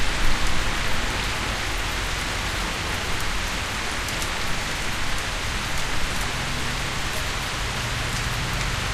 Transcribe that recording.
(no speech)